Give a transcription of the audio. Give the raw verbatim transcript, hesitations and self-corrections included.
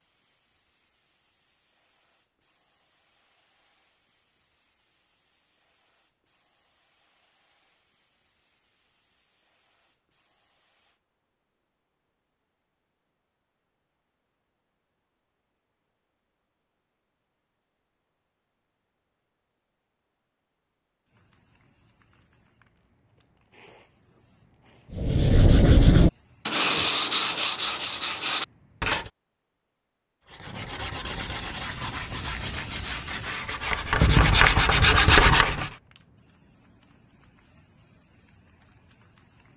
(no speech)